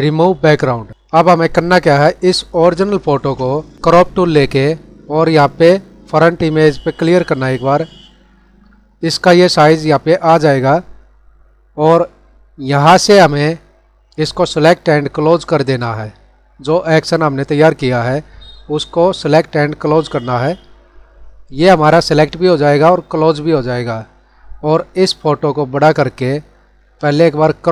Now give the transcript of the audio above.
Remove background. अब हमें करना क्या है, इस ओरिजिनल फोटो को क्रॉप टूल लेके और यहाँ पे फ्रंट इमेज पे क्लियर करना है एक बार। इसका ये साइज़ यहाँ पे आ जाएगा और यहाँ से हमें इसको सेलेक्ट एंड क्लोज कर देना है। जो एक्शन हमने तैयार किया है उसको सेलेक्ट एंड क्लोज करना है। ये हमारा सेलेक्ट भी हो जाएगा और क्लोज भी हो जाएगा। और इस फ़ोटो को बड़ा करके पहले एक बार